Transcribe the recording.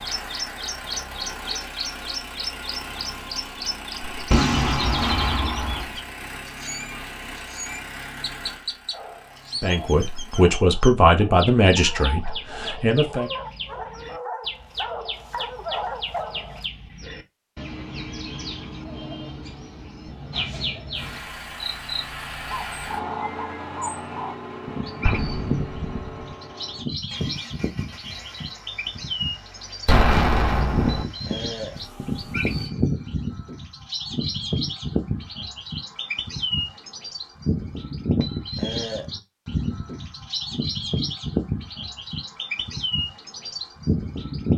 Banquet, which was provided by the magistrate, and effect.